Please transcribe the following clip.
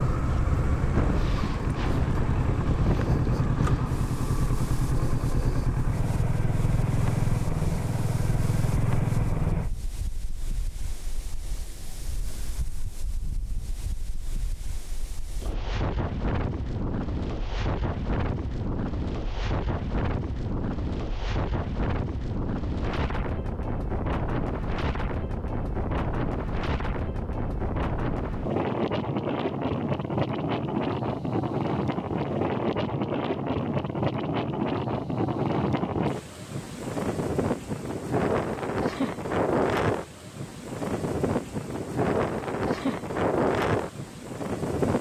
(no speech)